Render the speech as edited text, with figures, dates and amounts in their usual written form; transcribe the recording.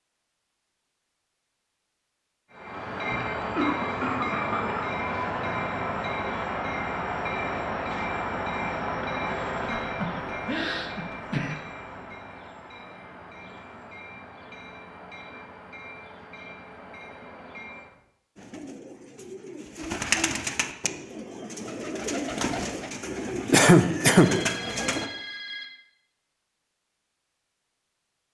(no speech)